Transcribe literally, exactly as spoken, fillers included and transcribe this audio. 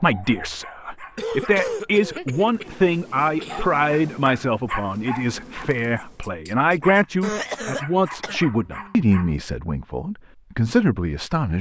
My dear sir, if there is one thing I pride myself upon, it is fair play, and I grant you at once she would not. "Pity me," said Wingfold, considerably astonished.